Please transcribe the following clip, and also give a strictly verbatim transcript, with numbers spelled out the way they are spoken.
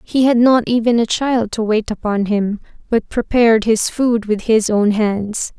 He had not even a child to wait upon him, but prepared his food with his own hands.